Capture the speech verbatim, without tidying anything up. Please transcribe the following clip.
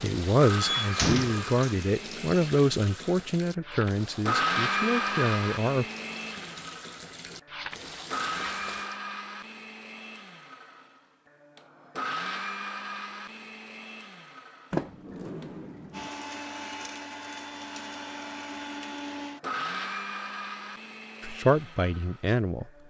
It was, as we regarded it, one of those unfortunate occurrences which make L A R sharp-biting animal.